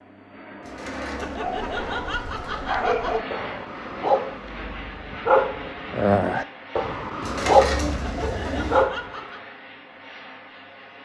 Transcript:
(no speech)